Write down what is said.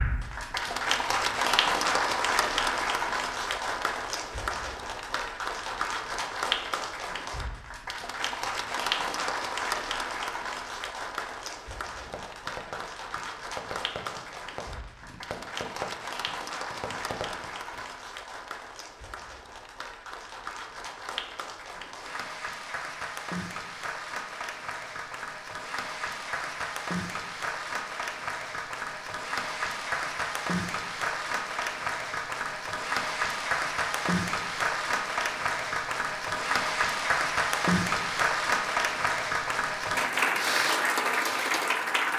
(no speech)